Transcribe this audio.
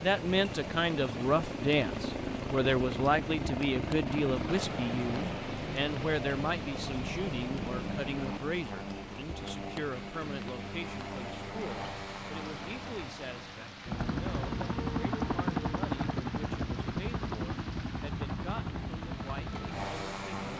That meant a kind of rough dance, where there was likely to be a good deal of whiskey used, and where there might be some shooting or cutting with razors to secure a permanent location for the school. But it was equally satisfactory to know that the greater part of the money with which it was paid for had been gotten from the white people of the kingdom